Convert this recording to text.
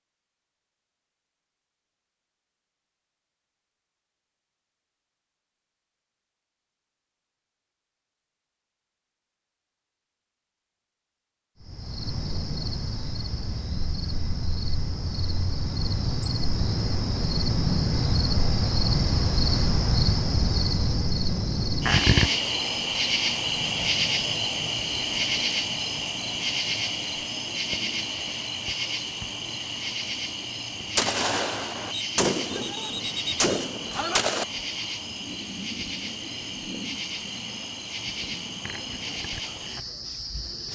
(no speech)